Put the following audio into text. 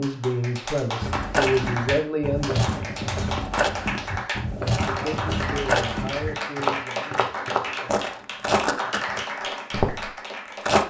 being premised, it will be readily understood that this is through an entire series of years.